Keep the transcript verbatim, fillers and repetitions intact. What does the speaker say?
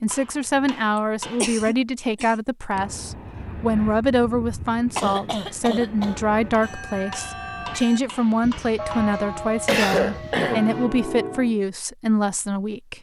In six or seven hours, it will be ready to take out of the press. When rub it over with fine salt, set it in a dry, dark place. Change it from one plate to another twice a day, and it will be fit for use in less than a week.